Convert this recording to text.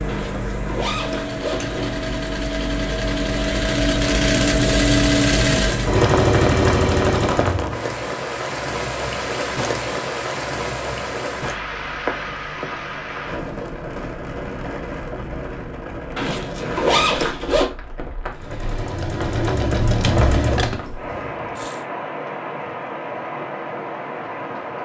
(no speech)